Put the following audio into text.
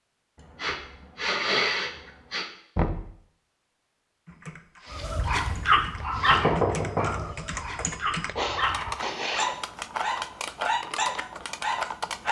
(no speech)